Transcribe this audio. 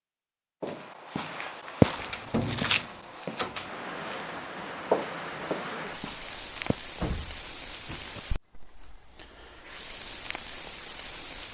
(no speech)